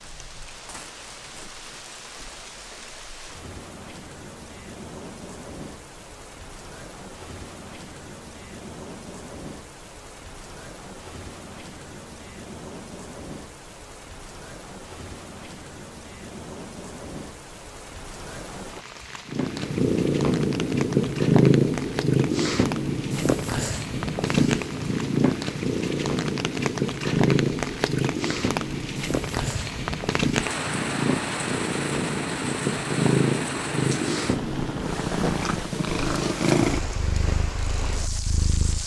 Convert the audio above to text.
(no speech)